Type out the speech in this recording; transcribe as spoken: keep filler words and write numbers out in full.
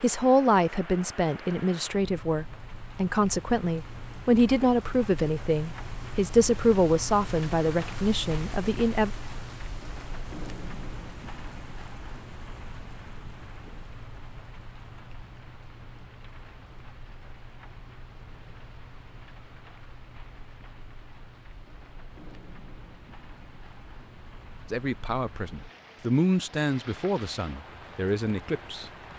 His whole life had been spent in administrative work, and consequently, when he did not approve of anything, his disapproval was softened by the recognition of the inevitable every power present. The moon stands before the sun. There is an eclipse.